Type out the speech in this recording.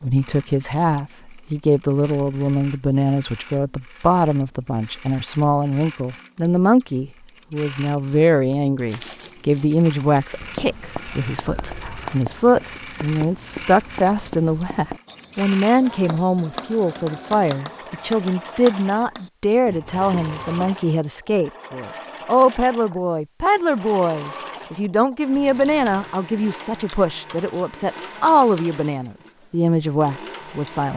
When he took his half, he gave the little old woman the bananas which grow at the bottom of the bunch and are small and wrinkled. Then the monkey, who was now very angry, gave the image of wax a kick with his foot, and his foot remained stuck fast in the wax. When the man came home with fuel for the fire, the children did not dare to tell him that the monkey had escaped. "Oh, peddler boy, if you don't give me a banana, I'll give you such a push that it will upset all of your bananas." The image of wax was silent.